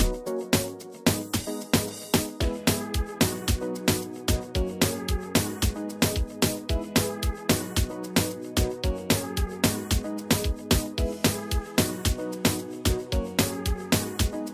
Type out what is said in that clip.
(no speech)